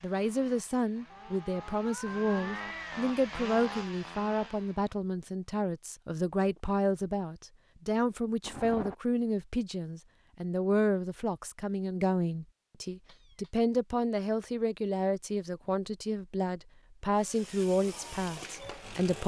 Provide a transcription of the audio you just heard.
The rays of the sun, with their promise of warmth, lingered provokingly far up on the battlements and turrets of the great piles about, down from which fell the crooning of pigeons and the whir of the flocks coming and going. Depend upon the healthy regularity of the quantity of blood passing through all its parts, and upon